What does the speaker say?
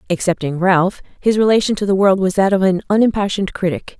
Excepting Ralph, his relation to the world was that of an unimpassioned critic.